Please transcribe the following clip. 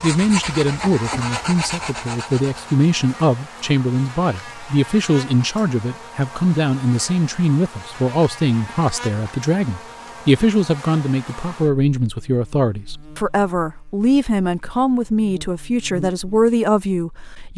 They've managed to get an order from the Home Secretary for the exhumation of Chamberlain's body. The officials in charge of it have come down in the same train with us. We're all staying across there at the Dragon. The officials have gone to make the proper arrangements with your authorities. Forever, leave him and come with me to a future that is worthy of you.